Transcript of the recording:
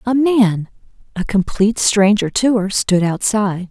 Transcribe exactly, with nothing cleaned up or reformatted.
A man, a complete stranger to her, stood outside.